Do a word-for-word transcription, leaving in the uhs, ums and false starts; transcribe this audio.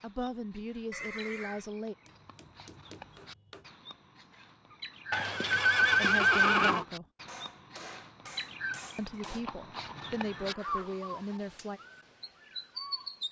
Above in beauteous Italy lies a lake. It has the name of Monaco. Unto the people. Then they broke up the wheel, and in their flight